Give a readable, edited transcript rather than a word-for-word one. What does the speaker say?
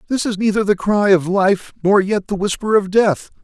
This is neither the cry of life nor yet the whisper of death.